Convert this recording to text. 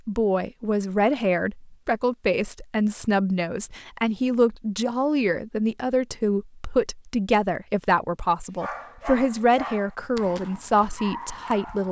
boy was red-haired, freckle-faced, and snub-nosed, and he looked jollier than the other two put together, if that were possible, for his red hair curled in saucy, tight little